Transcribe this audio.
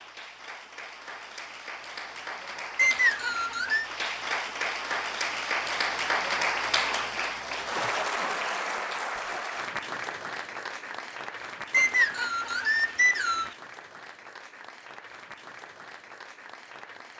(no speech)